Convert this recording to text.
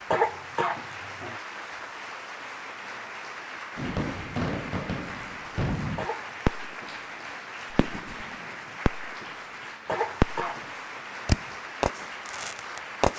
(no speech)